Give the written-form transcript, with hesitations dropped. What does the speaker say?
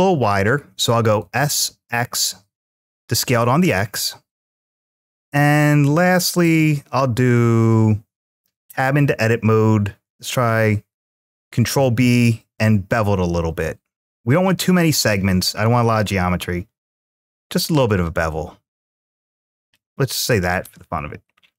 a little wider. So I'll go SX to scale it on the X. And lastly, I'll do tab into edit mode. Let's try Control B and bevel it a little bit. We don't want too many segments. I don't want a lot of geometry. Just a little bit of a bevel. Let's say that for the fun of it.